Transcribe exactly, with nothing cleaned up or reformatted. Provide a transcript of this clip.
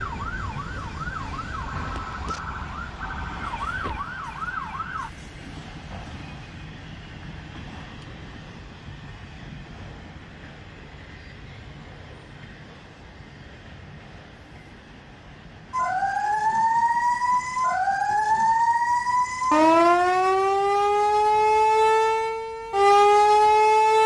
(no speech)